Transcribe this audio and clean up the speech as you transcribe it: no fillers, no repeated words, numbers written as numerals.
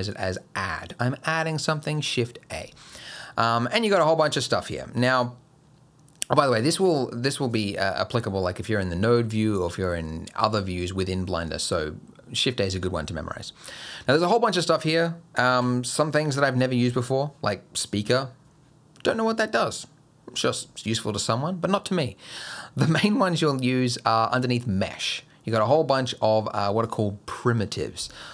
as add. I'm adding something, Shift A. And you got a whole bunch of stuff here. Now, oh, by the way, this will be applicable like if you're in the node view or if you're in other views within Blender. So Shift A is a good one to memorize. Now there's a whole bunch of stuff here. Some things that I've never used before, like speaker. Don't know what that does. I'm sure it's useful to someone, but not to me. The main ones you'll use are underneath mesh. You got a whole bunch of what are called primitives.